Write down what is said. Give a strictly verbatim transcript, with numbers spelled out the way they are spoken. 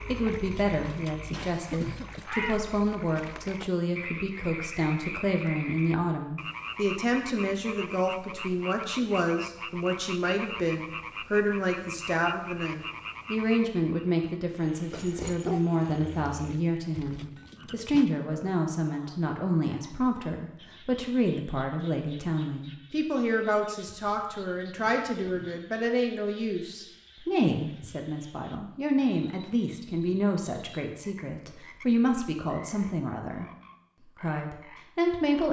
It would be better, he had suggested, to postpone the work till Julia could be coaxed down to Clavering in the autumn. The attempt to measure the gulf between what she was and what she might have been hurt him like the stab of a knife. The arrangement would make the difference of considerably more than a thousand a year to him. The stranger was now summoned not only as prompter, but to read the part of Lady Townley. People hereabouts has talked to her and tried to do her good, but it ain't no use. Nay, said Miss Bydel, your name at least can be no such great secret, for you must be called something or other. Cried, and Mabel